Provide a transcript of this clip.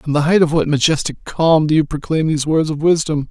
From the height of what majestic calm do you proclaim these words of wisdom?